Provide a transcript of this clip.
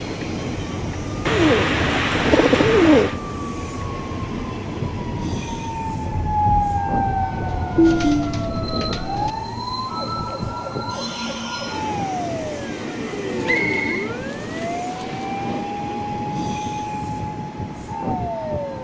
(no speech)